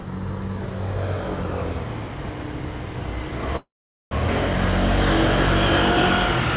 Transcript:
(no speech)